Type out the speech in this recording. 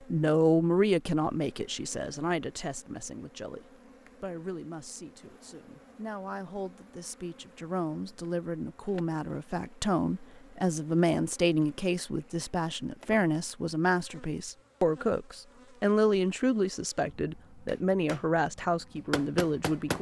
No, Maria cannot make it, she says, and I detest messing with Jelly. But I really must see to it soon. Now I hold that this speech of Jerome's, delivered in a cool matter-of-fact tone, as of a man stating a case with dispassionate fairness, was a masterpiece. Poor cooks. And Lillian shrewdly suspected that many a harassed housekeeper in the village would be